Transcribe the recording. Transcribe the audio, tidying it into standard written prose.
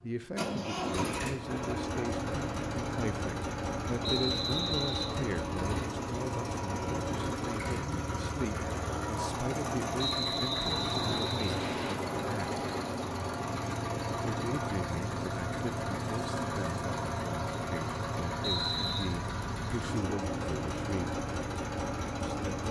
The effect of the clear is in this case perfect, but it is nonetheless clear that it is called up from the purpose of maintaining the sleep in spite of the urgent influence of the need of the act. The daydreaming that activity is the benefit of gratification is, indeed, pursued of the foolish reason.